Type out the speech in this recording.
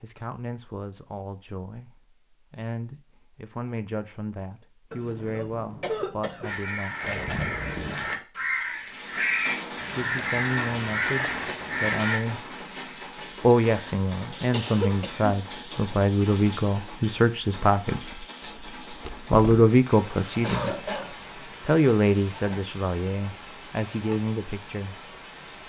His countenance was all joy, and, if one may judge from that, he was very well, but I did not thank him. "Did he send me no message?" said Emily. "Oh yes, Signor, and something besides," replied Ludovico, who searched his pockets. While Ludovico proceeded, "Tell your lady," said the Chevalier, as he gave me the picture,